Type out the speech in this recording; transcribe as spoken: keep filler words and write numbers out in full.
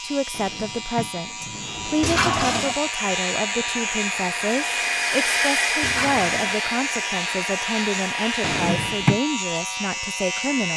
to accept of the present, pleaded the comfortable title of the two princesses, expressed her dread of the consequences attending an enterprise so dangerous, not to say criminal.